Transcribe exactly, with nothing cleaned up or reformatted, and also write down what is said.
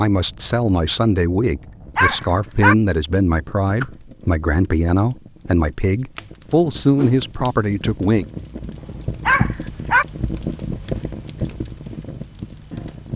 I must sell my Sunday wig, the scarf pin that has been my pride, my grand piano, and my pig. Full soon his property took wing.